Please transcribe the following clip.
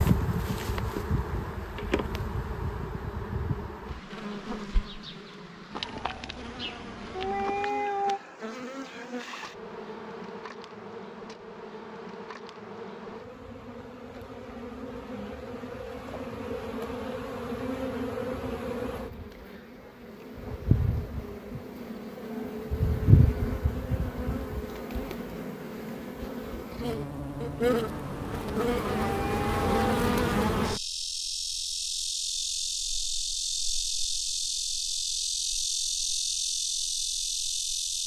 (no speech)